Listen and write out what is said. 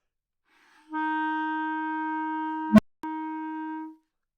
(no speech)